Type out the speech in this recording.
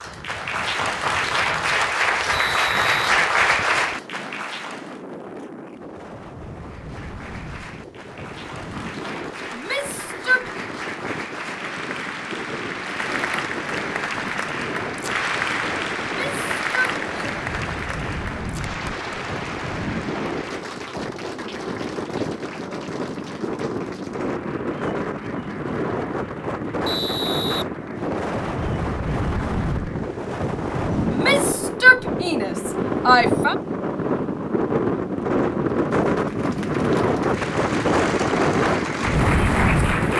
I found...